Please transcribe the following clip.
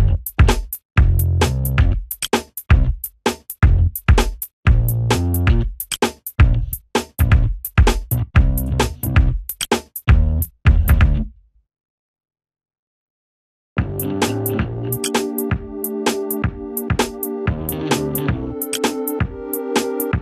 (no speech)